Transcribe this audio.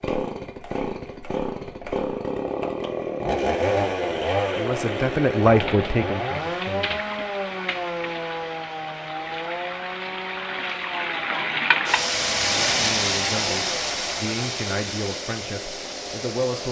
Unless a definite life were taken from it. The ancient ideal of friendship is the well-assorted